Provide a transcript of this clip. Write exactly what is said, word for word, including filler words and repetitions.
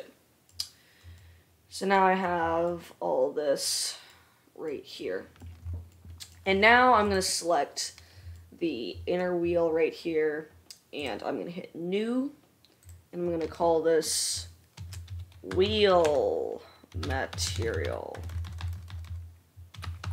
So now I have all this right here. And now I'm going to select the inner wheel right here, and I'm going to hit new, and I'm going to call this wheel material.